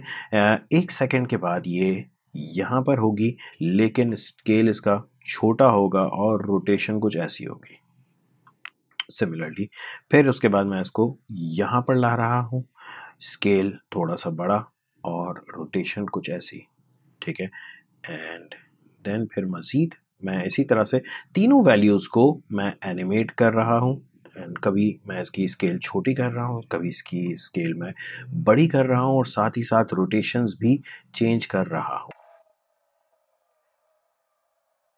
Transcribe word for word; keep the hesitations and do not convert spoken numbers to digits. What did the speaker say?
एक सेकंड के बाद ये यहाँ पर होगी, लेकिन स्केल इसका छोटा होगा और रोटेशन कुछ ऐसी होगी सिमिलरली। फिर उसके बाद मैं इसको यहाँ पर ला रहा हूँ, स्केल थोड़ा सा बड़ा और रोटेशन कुछ ऐसी, ठीक है। एंड देन फिर मज़ीद मैं इसी तरह से तीनों वैल्यूज़ को मैं एनिमेट कर रहा हूँ। एंड कभी मैं इसकी स्केल छोटी कर रहा हूँ, कभी इसकी स्केल मैं बड़ी कर रहा हूँ और साथ ही साथ रोटेशंस भी चेंज कर रहा हूँ।